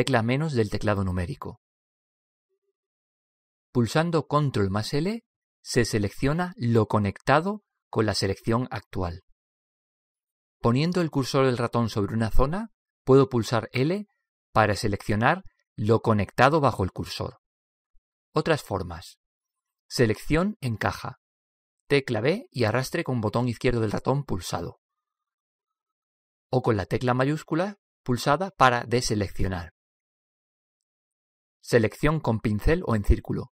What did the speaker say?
tecla menos del teclado numérico. Pulsando Control más L, se selecciona lo conectado con la selección actual. Poniendo el cursor del ratón sobre una zona, puedo pulsar L para seleccionar lo conectado bajo el cursor. Otras formas. Selección en caja. Tecla B y arrastre con botón izquierdo del ratón pulsado. O con la tecla mayúscula pulsada para deseleccionar. Selección con pincel o en círculo.